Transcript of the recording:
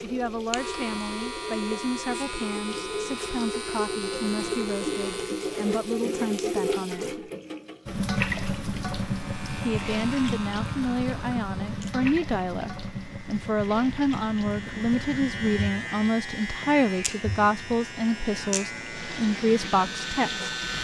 If you have a large family, by using several pans, 6 pounds of coffee must be roasted, and but little time spent on it. He abandoned the now familiar Ionic for a new dialect, and for a long time onward limited his reading almost entirely to the Gospels and Epistles in Griesbach's text.